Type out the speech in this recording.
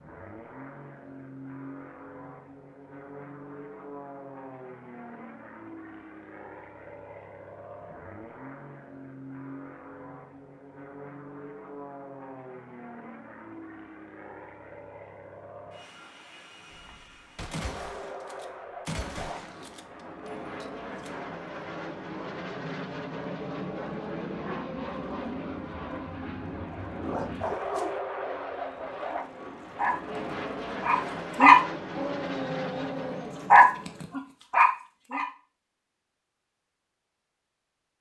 (no speech)